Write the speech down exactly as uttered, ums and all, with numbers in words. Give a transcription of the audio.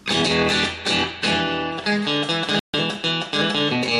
(no speech)